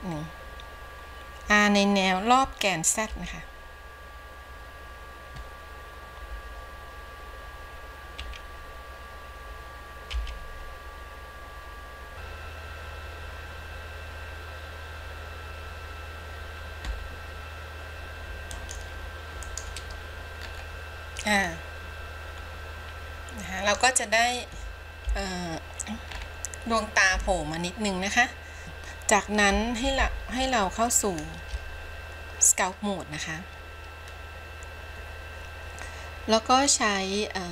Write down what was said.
R ในแนวรอบแกน Z นะคะนะคะเราก็จะได้ดวงตาโผล่มานิดนึงนะคะจากนั้นให้เราเข้าสู่ Sculpt Mode นะคะแล้วก็ใช้